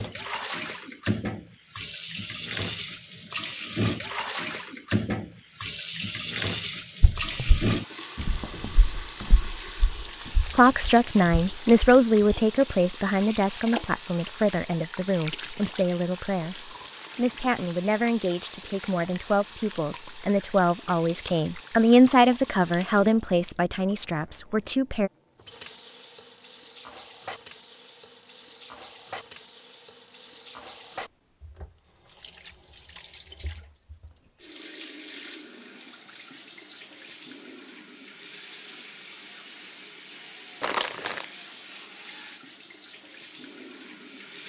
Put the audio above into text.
Clock struck 9. Miss Rosalie would take her place behind the desk on the platform at the further end of the room and say a little prayer. Miss Patten would never engage to take more than 12 pupils, and the 12 always came. On the inside of the cover, held in place by tiny straps, were 2 pairs.